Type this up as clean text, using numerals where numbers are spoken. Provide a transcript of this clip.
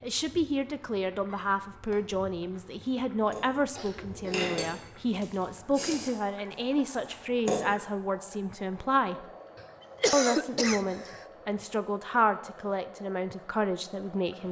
It should be here declared on behalf of poor John Eames that he had not ever spoken to Amelia. He had not spoken to her in any such phrase as her words seemed to imply. He saw this at the moment, and struggled hard to collect an amount of courage that would make him